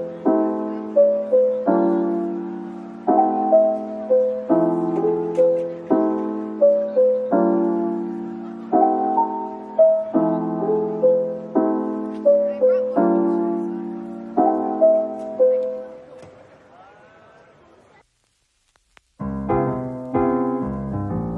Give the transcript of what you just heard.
(no speech)